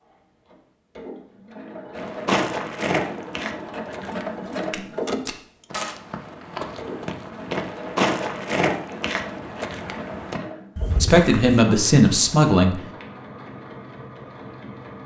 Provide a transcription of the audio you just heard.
Suspected him of the sin of smuggling,